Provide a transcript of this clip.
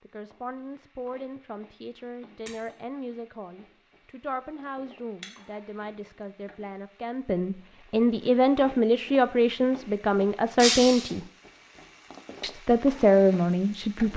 The correspondence poured in from theatre, dinner, and music hall to Torpenhow's room that they might discuss their plan of campaign in the event of military operations becoming a certainty. That the ceremony should be